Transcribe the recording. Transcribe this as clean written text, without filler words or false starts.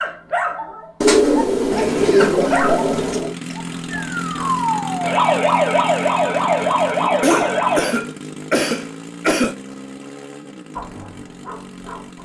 (no speech)